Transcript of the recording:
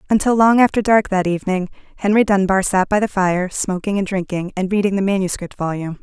Until long after dark that evening, Henry Dunbar sat by the fire, smoking and drinking, and reading the manuscript volume.